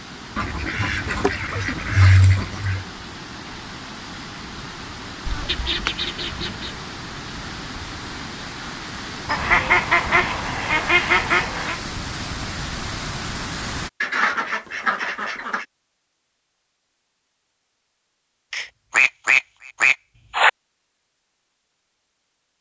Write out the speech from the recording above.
(no speech)